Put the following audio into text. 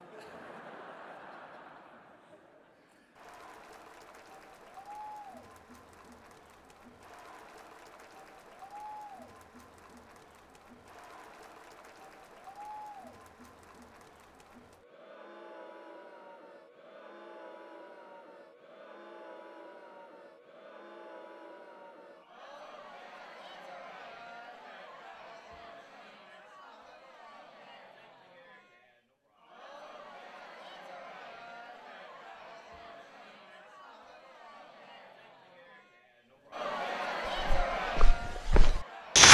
(no speech)